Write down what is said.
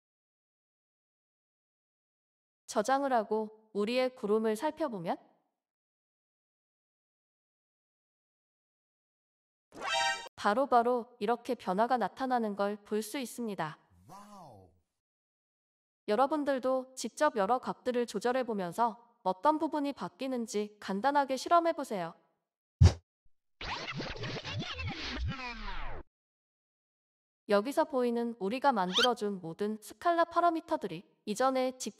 저장을 하고 우리의 구름을 살펴보면 바로바로 이렇게 변화가 나타나는 걸 볼 수 있습니다. 여러분들도 직접 여러 값들을 조절해 보면서 어떤 부분이 바뀌는지 간단하게 실험해 보세요. 여기서 보이는 우리가 만들어준 모든 스칼라 파라미터들이 이전에 직접